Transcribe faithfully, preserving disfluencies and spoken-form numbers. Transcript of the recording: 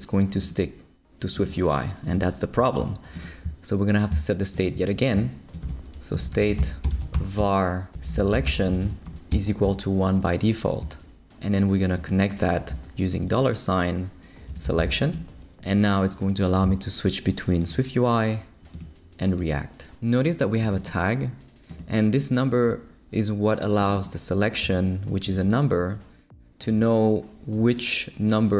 it's going to stick to SwiftUI, and that's the problem. So we're gonna have to set the state yet again. So state var selection is equal to one by default. And then we're gonna connect that using dollar sign selection. And now it's going to allow me to switch between SwiftUI and React. Notice that we have a tag, and this number is what allows the selection, which is a number, to know which number